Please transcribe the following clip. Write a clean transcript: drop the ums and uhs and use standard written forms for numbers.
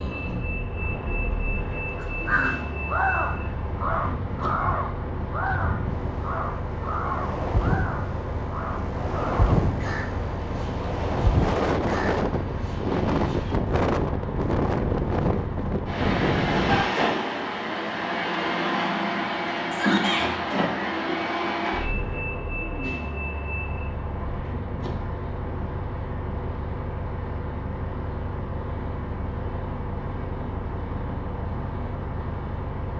(no speech)